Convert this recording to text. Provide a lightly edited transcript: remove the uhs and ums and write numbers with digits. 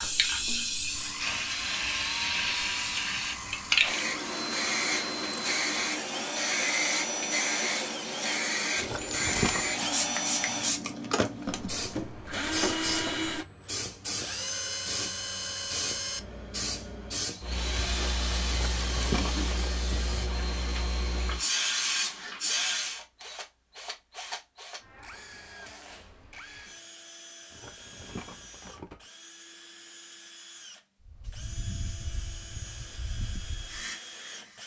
(no speech)